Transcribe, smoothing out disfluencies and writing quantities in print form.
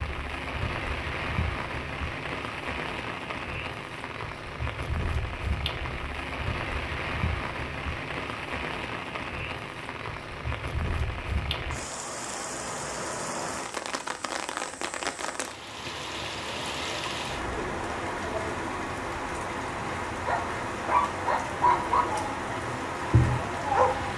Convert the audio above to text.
(no speech)